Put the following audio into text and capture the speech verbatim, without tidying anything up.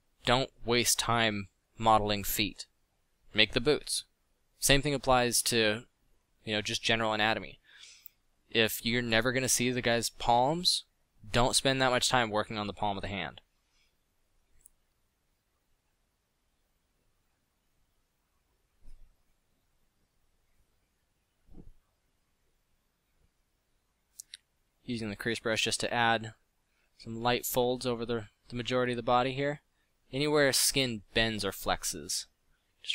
don't waste time modeling feet. Make the boots. Same thing applies to, you know, just general anatomy. If you're never going to see the guy's palms, don't spend that much time working on the palm of the hand. Using the crease brush just to add some light folds over the, the majority of the body here. Anywhere skin bends or flexes.